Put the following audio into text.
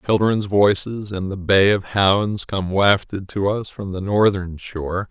Children's voices and the bay of hounds come wafted to us from the northern shore.